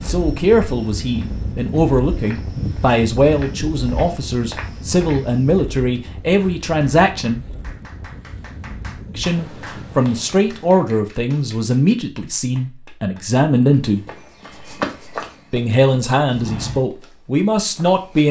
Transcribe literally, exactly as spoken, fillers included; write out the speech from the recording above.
So careful was he in overlooking, by his well-chosen officers, civil and military, every transaction, from the straight order of things was immediately seen and examined into. Helen's hand as he spoke. We must not be